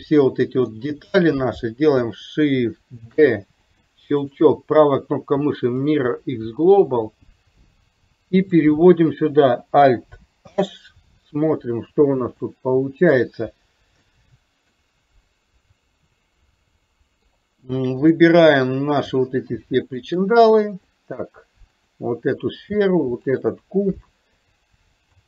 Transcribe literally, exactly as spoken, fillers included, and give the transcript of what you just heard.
все вот эти вот детали наши. Делаем Shift D, щелчок, правая кнопка мыши Mirror X Global. И переводим сюда Alt H. Смотрим, что у нас тут получается. Выбираем наши вот эти все причиндалы. Так, вот эту сферу, вот этот куб.